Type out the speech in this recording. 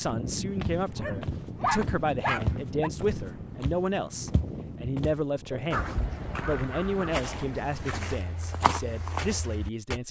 son soon came up to her and took her by the hand and danced with her and no one else, and he never left her hand, but when anyone else came to ask her to dance, he said, "This lady is dancing